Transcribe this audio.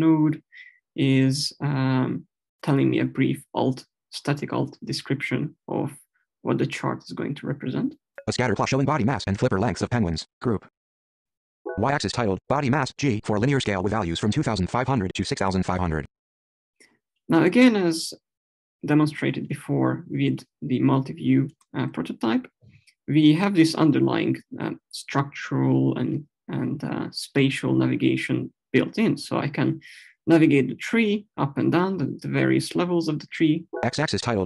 node is telling me a brief static alt description of what the chart is going to represent. A scatter plot showing body mass and flipper lengths of penguins. Group. Y-axis titled Body Mass G for linear scale with values from 2,500 to 6,500. Now again, as demonstrated before with the multi-view prototype, we have this underlying structural and spatial navigation built in. So I can navigate the tree up and down, the various levels of the tree. X-axis titled